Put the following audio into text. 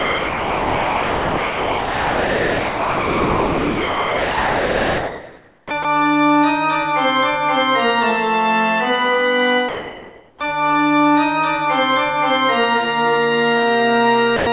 (no speech)